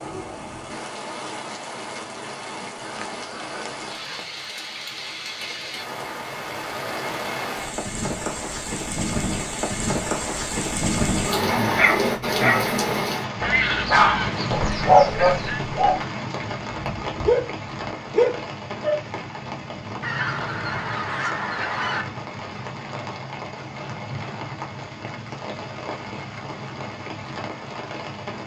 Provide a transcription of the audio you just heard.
(no speech)